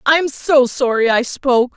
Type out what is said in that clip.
I'm so sorry I spoke.